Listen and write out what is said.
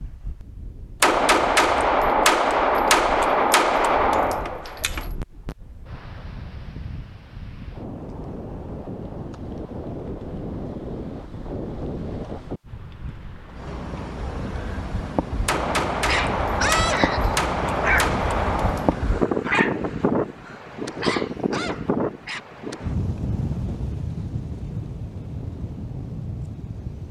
(no speech)